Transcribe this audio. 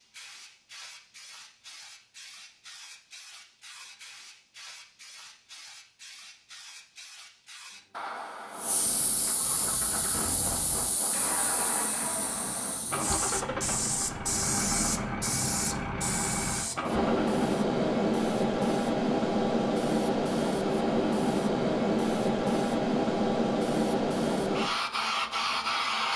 (no speech)